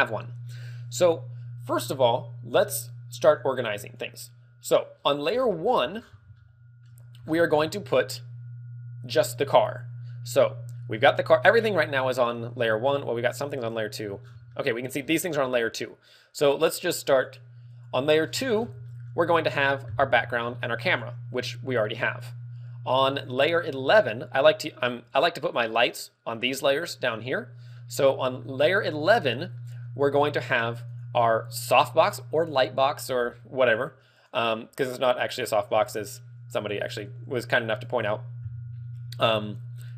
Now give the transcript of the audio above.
have one. So first of all, let's start organizing things. So on layer 1, we are going to put just the car. So we've got the car. Everything right now is on layer 1. Well, we got some things on layer 2. Okay, we can see these things are on layer 2. So let's just start on layer 2. We're going to have our background and our camera, which we already have. On layer 11, I like to put my lights on these layers down here. So on layer 11, we're going to have our softbox or light box or whatever, because it's not actually a softbox, as somebody actually was kind enough to point out.